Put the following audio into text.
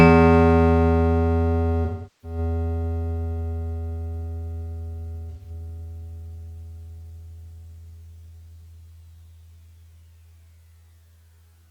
(no speech)